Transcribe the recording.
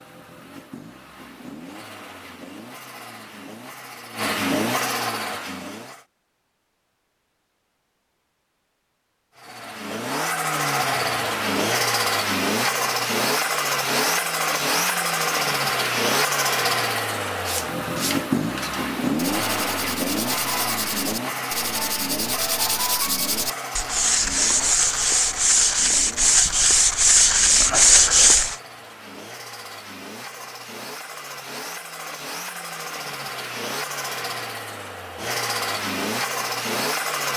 (no speech)